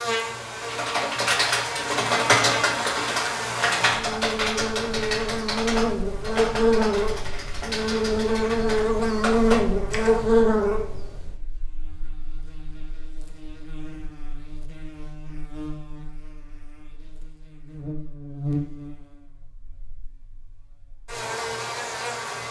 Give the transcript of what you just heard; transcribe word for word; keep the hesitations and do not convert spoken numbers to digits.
(no speech)